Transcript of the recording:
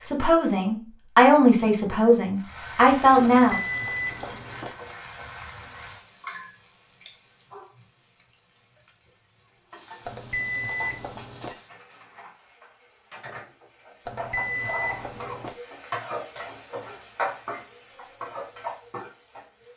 Supposing, I only say supposing, I felt now.